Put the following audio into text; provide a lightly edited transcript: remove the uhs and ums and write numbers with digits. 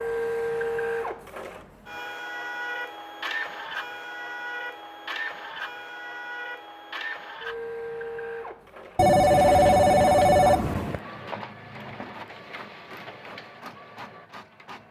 (no speech)